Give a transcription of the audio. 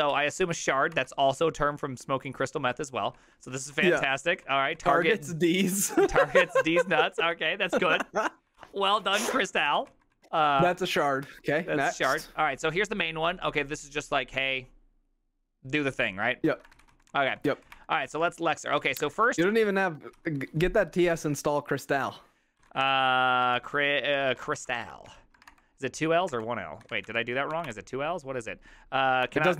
So I assume a shard. That's also a term from smoking crystal meth as well. So this is fantastic. Yeah. All right. Targets D's. Targets D's nuts. Okay, that's good. Well done, Cristal. That's a shard. Okay, that's a shard. All right, so here's the main one. Okay, this is just like, hey, do the thing, right? Yep. Okay. Yep. All right, so let's Lexer. Okay, so first... You don't even have... Get that TS install Cristal. Cristal. Is it 2 L's or 1 L? Wait, did I do that wrong? Is it 2 L's? What is it? It does